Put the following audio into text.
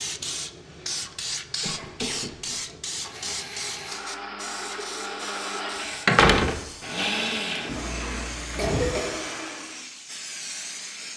(no speech)